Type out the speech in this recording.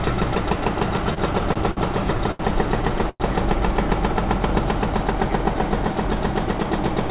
(no speech)